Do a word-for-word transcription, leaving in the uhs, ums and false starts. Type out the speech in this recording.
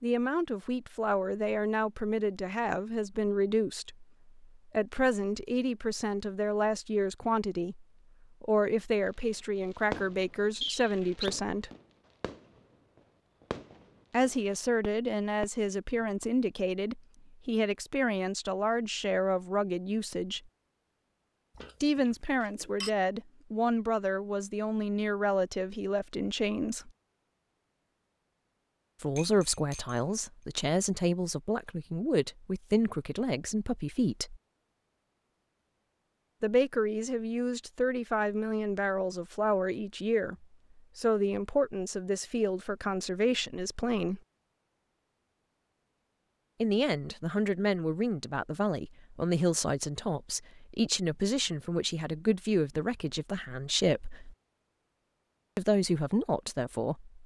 The amount of wheat flour they are now permitted to have has been reduced. At present, eighty percent of their last year's quantity, or if they are pastry and cracker bakers, seventy percent. As he asserted, and as his appearance indicated, he had experienced a large share of rugged usage. Stephen's parents were dead. One brother was the only near relative he left in chains. Floors are of square tiles, the chairs and tables of black-looking wood, with thin crooked legs and puppy feet. The bakeries have used thirty-five million barrels of flour each year, so the importance of this field for conservation is plain. In the end, the hundred men were ringed about the valley, on the hillsides and tops, each in a position from which he had a good view of the wreckage of the Han ship. Of those who have not, therefore,